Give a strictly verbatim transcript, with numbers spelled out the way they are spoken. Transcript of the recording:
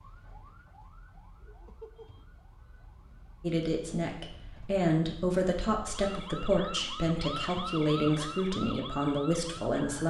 its neck, and, over the top step of the porch, bent a calculating scrutiny upon the wistful and slight.